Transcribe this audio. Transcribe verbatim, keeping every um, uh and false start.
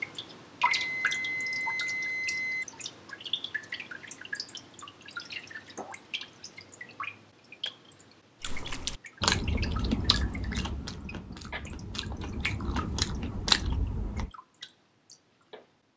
(no speech)